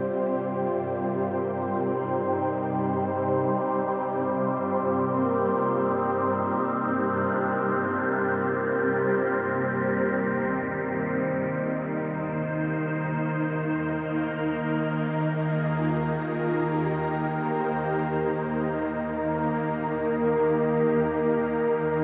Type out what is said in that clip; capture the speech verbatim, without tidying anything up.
(no speech)